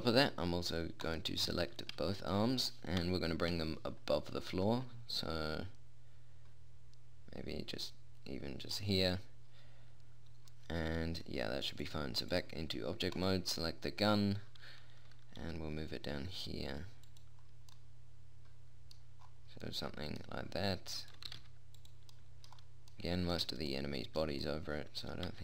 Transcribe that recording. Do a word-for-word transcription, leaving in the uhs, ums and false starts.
For that, I'm also going to select both arms, and we're going to bring them above the floor, so maybe just even just here, and yeah, that should be fine. So back into object mode, select the gun, and we'll move it down here, so something like that. Again, most of the enemy's body's over it, so I don't think